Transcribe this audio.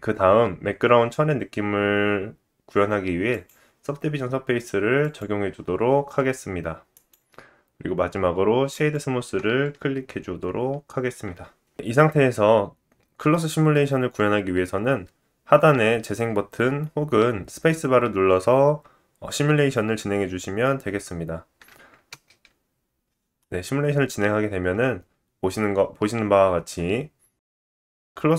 그 다음 매끄러운 천의 느낌을 구현하기 위해 सब디비전 서페이스를 적용해 주도록 하겠습니다. 그리고 마지막으로 쉐이드 스무스를 클릭해 주도록 하겠습니다. 이 상태에서 클로스 시뮬레이션을 구현하기 위해서는 하단의 재생 버튼 혹은 스페이스바를 눌러서 시뮬레이션을 진행해 주시면 되겠습니다. 네, 시뮬레이션을 진행하게 되면은 보시는 바와 같이 클로스